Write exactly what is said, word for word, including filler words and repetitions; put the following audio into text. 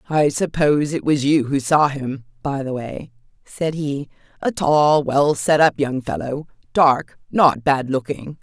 "I suppose it was you who saw him, by the way," said he. "A tall, well-set-up young fellow, dark, not bad-looking,